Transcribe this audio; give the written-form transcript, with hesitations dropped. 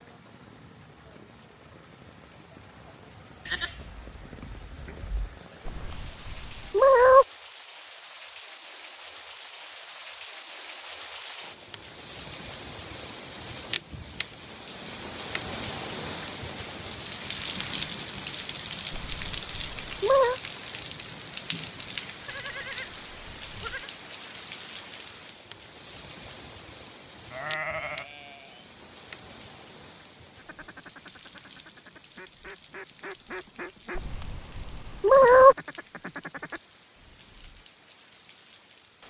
(no speech)